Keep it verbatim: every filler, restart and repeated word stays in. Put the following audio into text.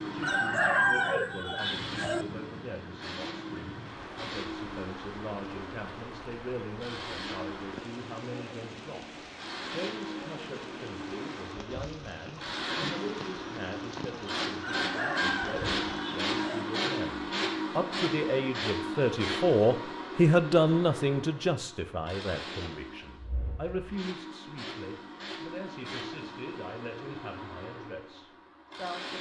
Supposed large encampments, they really know neither do how many they've got. James Cushop Trimble was a young man, and the look of his hat is that the truth is about as well as Up to the age of thirty-four, he had done nothing to justify that conviction. I refused sweetly, but as he persisted, I let him have my address. So